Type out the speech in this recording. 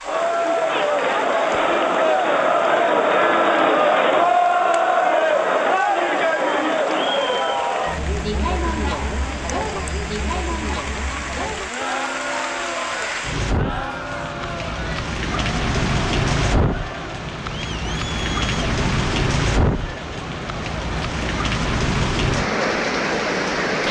(no speech)